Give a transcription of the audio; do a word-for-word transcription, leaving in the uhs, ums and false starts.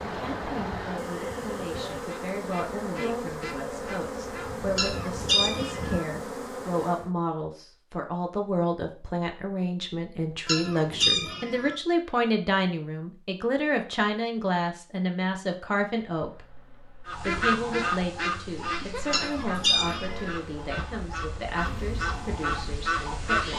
could very well emanate from the West Coast, where with the slightest care grow up models for all the world of plant arrangement and tree luxury. In the richly appointed dining room, a glitter of china and glass and a mass of carven oak, the table was laid for two. It certainly has the opportunity that comes with the actors, producers, and equipment